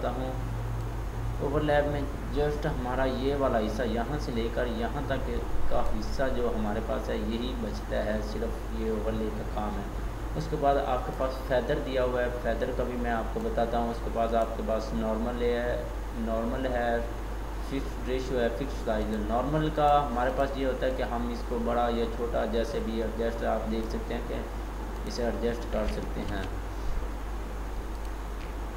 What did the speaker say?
हूँ। ओवरलैप में जस्ट हमारा ये वाला हिस्सा यहाँ से लेकर यहाँ तक का हिस्सा जो हमारे पास है यही बचता है, सिर्फ ये ओवरले का काम है। उसके बाद आपके पास फैदर दिया हुआ है, फैदर का भी मैं आपको बताता हूँ। उसके बाद आपके पास नॉर्मल है, फिक्स रेशियो है, फिक्स साइज। नॉर्मल का हमारे पास ये होता है कि हम इसको बड़ा या छोटा जैसे भी एडजस्ट, आप देख सकते हैं कि इसे एडजस्ट कर सकते हैं।